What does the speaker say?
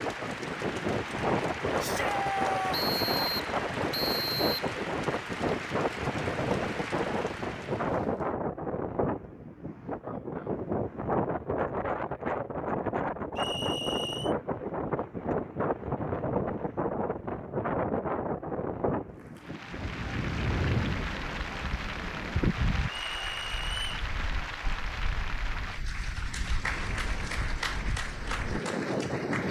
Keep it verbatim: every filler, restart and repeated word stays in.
(no speech)